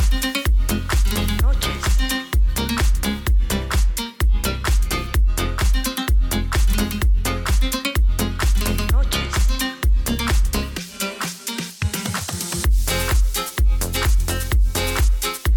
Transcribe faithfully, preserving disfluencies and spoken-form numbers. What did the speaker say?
(no speech)